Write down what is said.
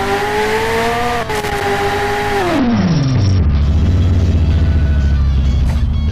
(no speech)